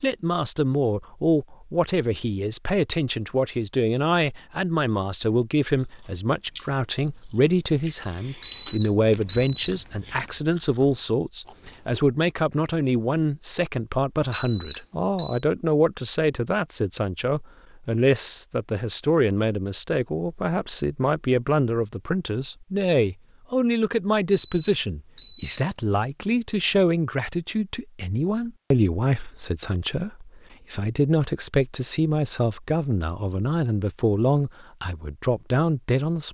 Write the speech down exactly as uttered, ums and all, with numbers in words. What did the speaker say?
Let Master More, or whatever he is, pay attention to what he is doing, and I and my master will give him as much grouting ready to his hand, in the way of adventures and accidents of all sorts, as would make up not only one second part, but a hundred." "Oh, I don't know what to say to that," said Sancho, "unless that the historian made a mistake, or perhaps it might be a blunder of the printers." "Nay, only look at my disposition. Is that likely to show ingratitude to anyone?" "Tell you, wife," said Sancho, "if I did not expect to see myself governor of an island before long, I would drop down dead on the spot."